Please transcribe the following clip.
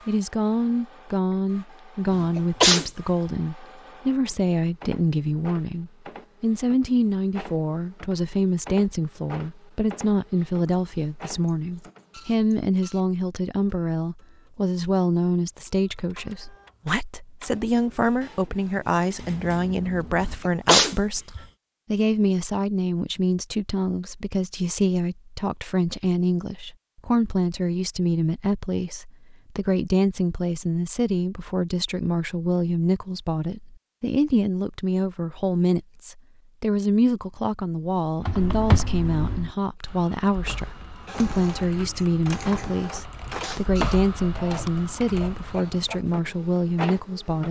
It is gone, gone, gone with Thebes the Golden. Never say I didn't give you warning. In 1794, 'twas a famous dancing floor, but it's not in Philadelphia this morning. Him and his long-hilted umbrella was as well known as the stagecoaches. What? Said the young farmer, opening her eyes and drawing in her breath for an outburst. They gave me a side name which means 2 tongues, because, do you see, I talked French and English. Cornplanter used to meet him at Epply's, the great dancing place in the city before District Marshal William Nichols bought it. The Indian looked me over whole minutes. There was a musical clock on the wall, and dolls came out and hopped while the hour struck. Cornplanter used to meet him at Epply's, the great dancing place in the city before District Marshal William Nichols bought it.